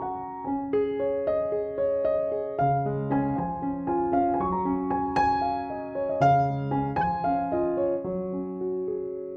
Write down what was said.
(no speech)